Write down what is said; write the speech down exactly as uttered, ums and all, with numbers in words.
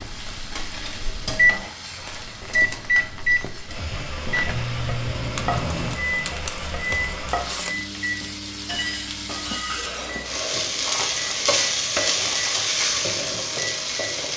(no speech)